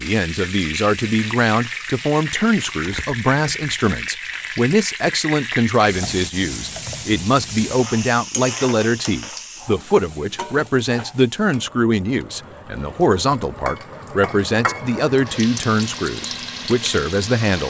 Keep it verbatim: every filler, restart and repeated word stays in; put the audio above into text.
The ends of these are to be ground to form turn screws of brass instruments. When this excellent contrivance is used, it must be opened out like the letter T, the foot of which represents the turn screw in use, and the horizontal part represents the other two turn screws, which serve as the handle.